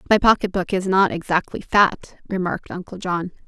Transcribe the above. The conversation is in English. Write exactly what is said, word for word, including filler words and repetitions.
"My pocketbook is not exactly fat," remarked Uncle John.